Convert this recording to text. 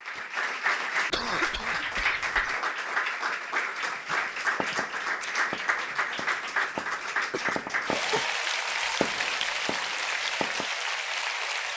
(no speech)